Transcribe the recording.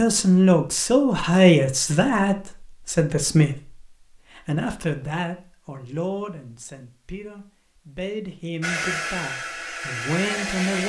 person looks so high as that, said the smith. And after that our Lord and St. Peter bade him goodbye and went on their way.